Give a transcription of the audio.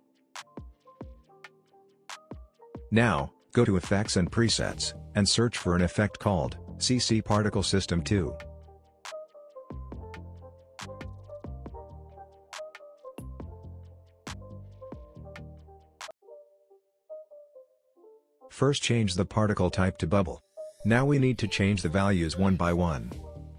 Now, go to Effects and Presets, and search for an effect called CC Particle System 2. First change the particle type to bubble. Now we need to change the values one by one.